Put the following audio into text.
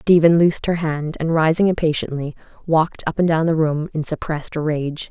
Steven loosed her hand and, rising impatiently, walked up and down the room in suppressed rage.